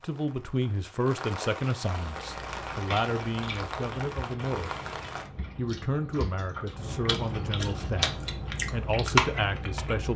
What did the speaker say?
interval between his first and second assignments, the latter being as governor of the North, he returned to America to serve on the general staff and also to act as special